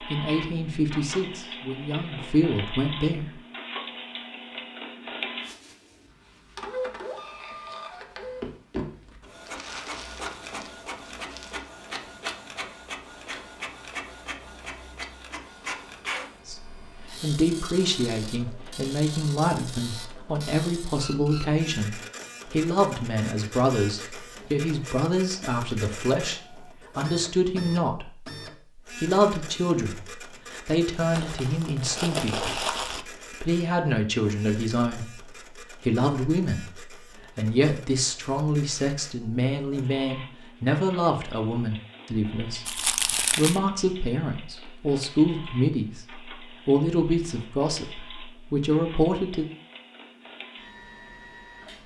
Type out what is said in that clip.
In 1856, when young Field went there. And depreciating and making light of them on every possible occasion. He loved men as brothers, yet his brothers after the flesh understood him not. He loved children, they turned to him instinctively, but he had no children of his own. He loved women, and yet this strongly sexed and manly man never loved a woman. Remarks of parents, or school committees, or little bits of gossip, which are reported to